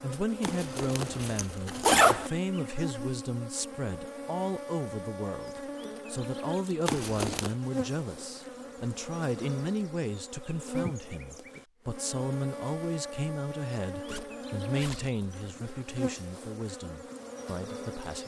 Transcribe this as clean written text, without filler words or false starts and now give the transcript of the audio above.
And when he had grown to manhood, the fame of his wisdom spread all over the world, so that all the other wise men were jealous, and tried in many ways to confound him. But Solomon always came out ahead, and maintained his reputation for wisdom. Cried the passage.